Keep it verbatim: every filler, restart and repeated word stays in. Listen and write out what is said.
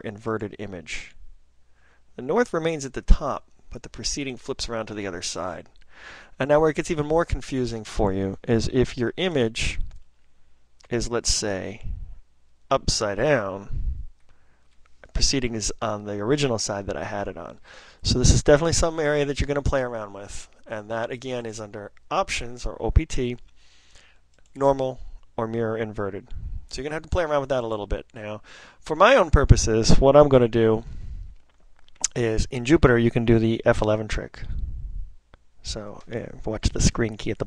inverted image. The north remains at the top, but the preceding flips around to the other side. And now where it gets even more confusing for you is if your image is, let's say, upside down, preceding is on the original side that I had it on. So this is definitely some area that you're going to play around with, and that again is under Options, or O P T, Normal or Mirror Inverted. So you're going to have to play around with that a little bit. Now, for my own purposes, what I'm going to do is, in Jupyter you can do the F eleven trick. So yeah, watch the screen key at the